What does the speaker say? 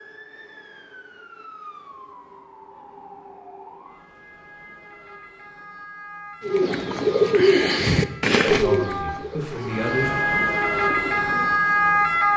Obrigado.